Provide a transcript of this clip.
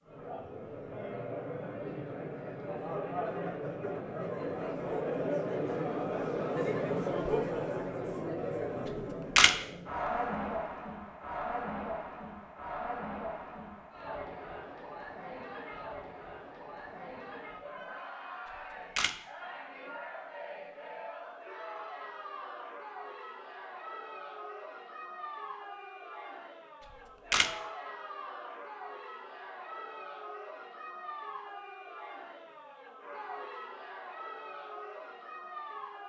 (no speech)